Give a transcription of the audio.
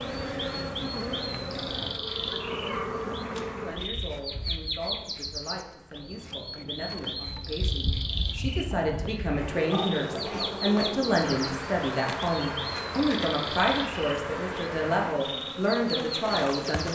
20 years old and resolved to give her life to some useful and benevolent occupation, she decided to become a trained nurse and went to London to study that calling. Only from a private source that Mr. de Leval learned of the trial was under